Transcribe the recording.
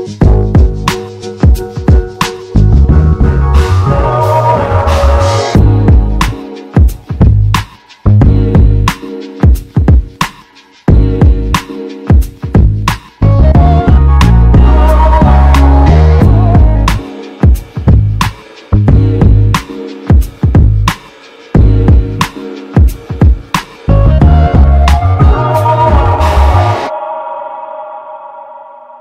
(no speech)